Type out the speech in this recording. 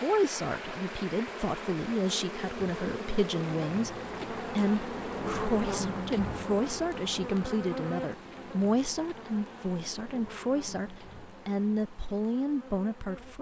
Froissart repeated thoughtfully, as she cut one of her pigeon wings, and Croissart and Froissart, as she completed another, Moissart and Voissart and Croissart, and Napoleon Bonaparte